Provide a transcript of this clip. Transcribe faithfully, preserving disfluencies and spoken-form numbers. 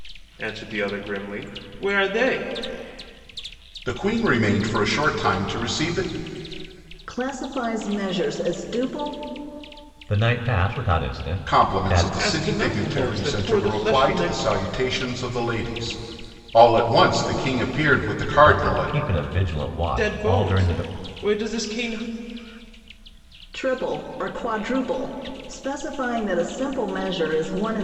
answered the other grimly. Where are they? The Queen remained for a short time to receive it. Classifies measures as duple. The night passed without incident. Compliments of the city dignitaries sent a reply to the salutations of the ladies. All at once, the king appeared with the cardinal, keeping a vigilant watch all during the... Where does this king... Triple or quadruple, specifying that a simple measure is one